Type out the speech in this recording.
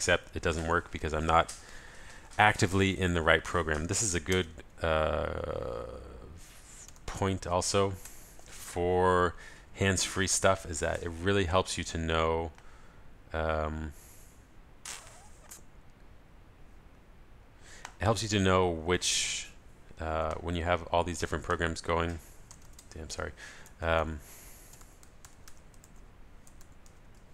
except it doesn't work because I'm not actively in the right program. This is a good point also for hands-free stuff, is that it really helps you to know which when you have all these different programs going. Damn, sorry.